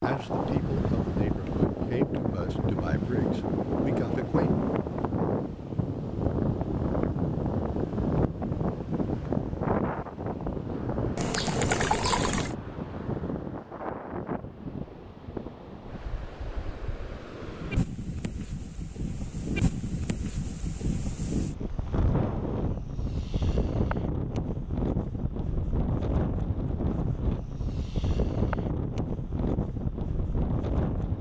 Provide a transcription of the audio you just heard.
As the people of the neighborhood came to us to buy bricks, we got acquainted.